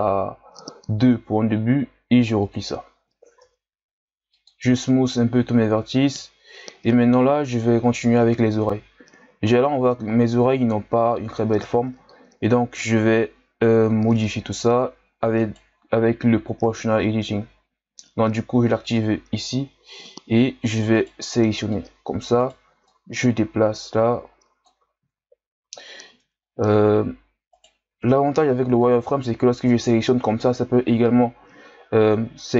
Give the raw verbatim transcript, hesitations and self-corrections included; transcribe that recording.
à deux points de but et je replie ça. Je smooth un peu tous mes vertices et maintenant là je vais continuer avec les oreilles. Déjà là on voit que mes oreilles n'ont pas une très belle forme et donc je vais euh, modifier tout ça avec, avec le proportional editing. Donc du coup je l'active ici et je vais sélectionner comme ça, je déplace là. Euh, L'avantage avec le wireframe c'est que lorsque je sélectionne comme ça, ça peut également euh,